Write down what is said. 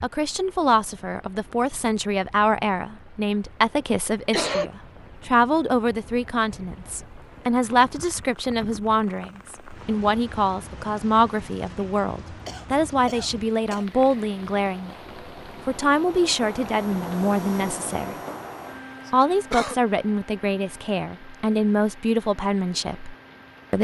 A Christian philosopher of the 4th century of our era, named Ethicus of Istria, traveled over the 3 continents and has left a description of his wanderings in what he calls a cosmography of the world. That is why they should be laid on boldly and glaringly, for time will be sure to deaden them more than necessary. All these books are written with the greatest care and in most beautiful penmanship,